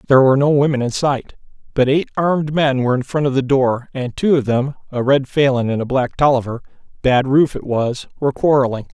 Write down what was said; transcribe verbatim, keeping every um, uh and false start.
There were no women in sight, but eight armed men were in front of the door, and two of them, a red Phelan and a black Tolliver, bad Rufe it was, were quarreling.